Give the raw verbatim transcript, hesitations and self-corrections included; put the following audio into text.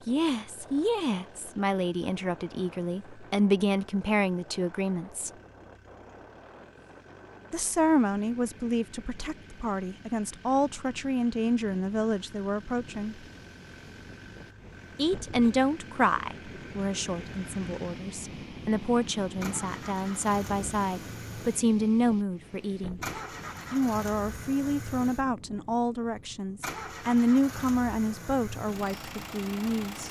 Yes, yes, my lady interrupted eagerly, and began comparing the two agreements. This ceremony was believed to protect the party against all treachery and danger in the village they were approaching. Eat and don't cry, were his short and simple orders, and the poor children sat down side by side, but seemed in no mood for eating. Water are freely thrown about in all directions, and the newcomer and his boat are wiped with green leaves.